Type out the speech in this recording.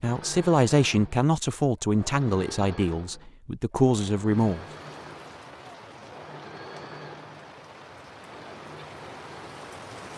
Now, civilization cannot afford to entangle its ideals with the causes of remorse.